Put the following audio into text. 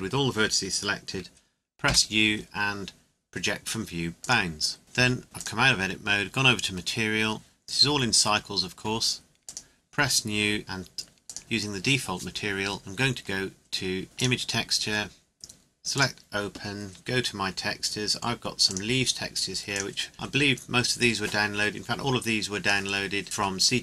With all the vertices selected, press U and project from view bounds. Then I've come out of edit mode, gone over to material. This is all in cycles, of course. Press new, and using the default material, I'm going to go to image texture, select open, go to my textures. I've got some leaves textures here, which I believe most of these were downloaded. In fact, all of these were downloaded from